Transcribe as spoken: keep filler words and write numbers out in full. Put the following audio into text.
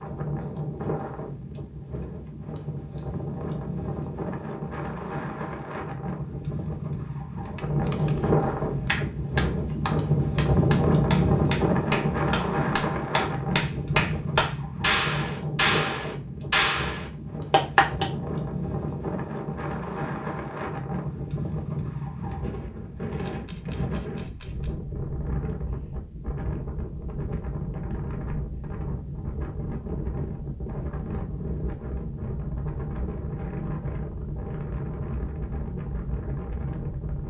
(no speech)